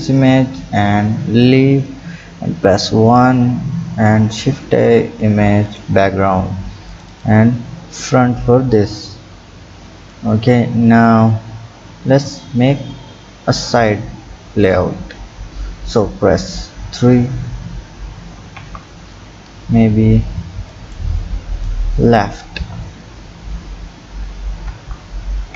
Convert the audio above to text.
image and leave and press 1 and shift a image background and front for this. Okay, now let's make a side layout. So press 3, maybe left,